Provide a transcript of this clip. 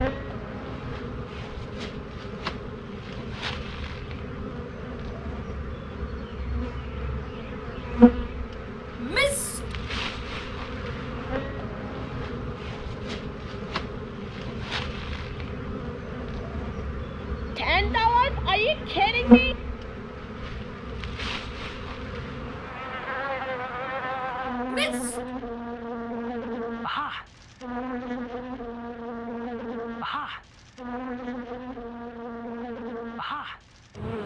$10? Are you kidding me? Miss! Aha! Aha! Aha!